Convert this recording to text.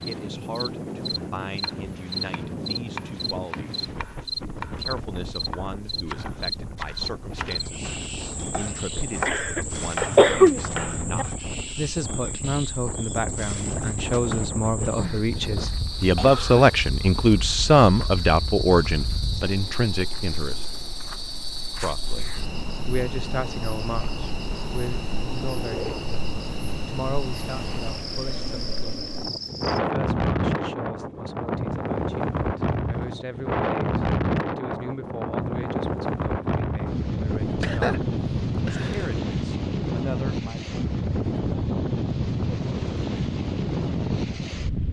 It is hard to combine and unite these two qualities. The carefulness of one who is affected by circumstances, the intrepidity of one who thinks them not. This has put Mount Hope in the background and shows us more of the upper reaches. The above selection includes some of doubtful origin, but intrinsic interest. Crossley. We are just starting our march. We're not very good. Tomorrow we start with our fullest summit. The first march shows the possibilities of our achievement. I urged everyone to do as noon before all the readjustments of the being made. We're ready to start. Another